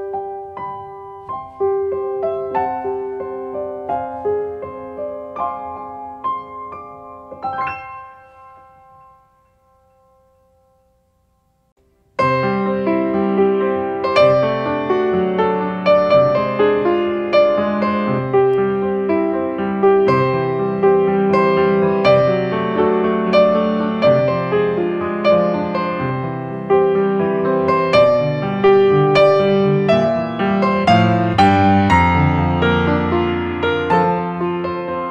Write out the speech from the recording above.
(no speech)